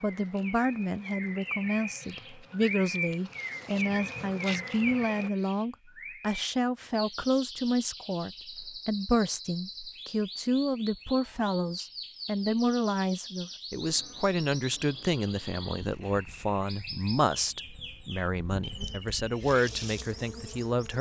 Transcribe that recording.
but the bombardment had recommenced vigorously, and as I was being led along, a shell fell close to my escort, and bursting, killed 2 of the poor fellows, and demoralized them. It was quite an understood thing in the family that Lord Fawn must marry money. Never said a word to make her think that he loved her.